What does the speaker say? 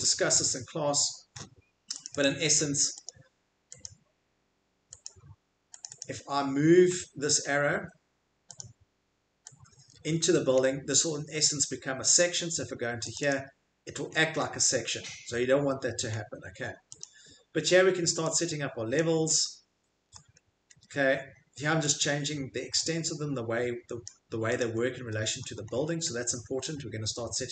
discuss this in class, but in essence, if I move this arrow into the building, this will in essence become a section. So if I go into here, it will act like a section. So you don't want that to happen, okay? But here we can start setting up our levels. Okay, here I'm just changing the extent of them, the way they work in relation to the building. So that's important. We're going to start setting